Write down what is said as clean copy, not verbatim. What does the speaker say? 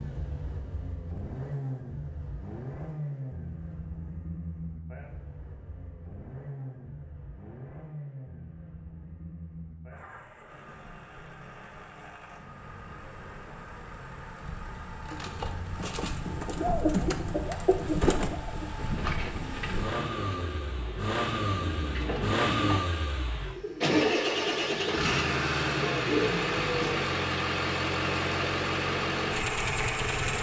Fire. Fire.